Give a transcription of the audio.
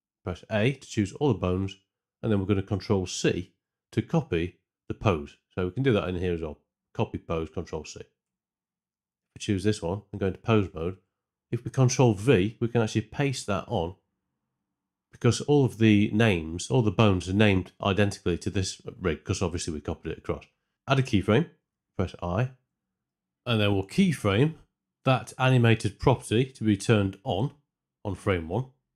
Press A to choose all the bones, and then we're going to Control C to copy the pose. So we can do that in here as well. Copy pose, Control C. If we choose this one and go into pose mode, if we Control V, we can actually paste that on, because all of the names, all the bones are named identically to this rig, because obviously we copied it across. Add a keyframe, press I, and then we'll keyframe that animated property to be turned on frame 1.